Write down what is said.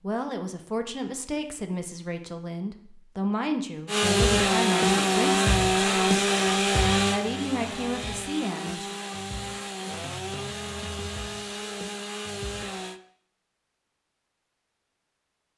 Well, it was a fortunate mistake, said Mrs. Rachel Lynde. Though, mind you, that evening I came up to see Anne.